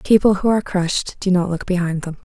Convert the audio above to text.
People who are crushed do not look behind them.